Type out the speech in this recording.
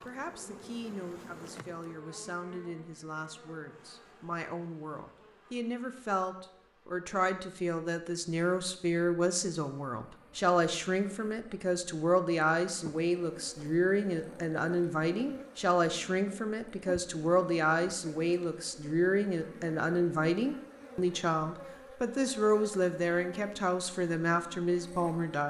Perhaps the keynote of his failure was sounded in his last words, "my own world." He had never felt or tried to feel that this narrow sphere was his own world. Shall I shrink from it because to worldly eyes the way looks dreary and uninviting? Shall I shrink from it because to worldly eyes the way looks dreary and uninviting? Only child, but this Rose lived there and kept house for them after Miss Palmer died.